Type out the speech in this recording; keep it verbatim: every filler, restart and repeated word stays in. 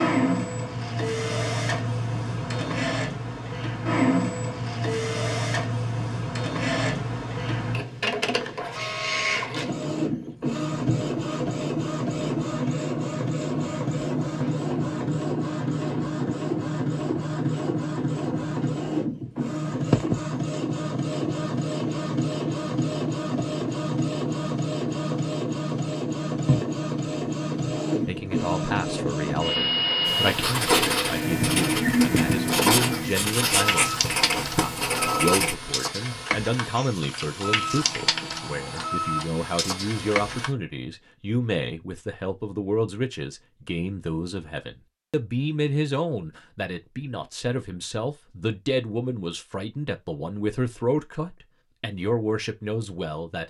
Making it all pass for reality. But I can't do it. I need you, and that is one genuine island. Well-proportioned and uncommonly fertile and fruitful, where, if you know how to use your opportunities, you may, with the help of the world's riches, gain those of heaven. The beam in his own, that it be not said of himself, the dead woman was frightened at the one with her throat cut. And your worship knows well that,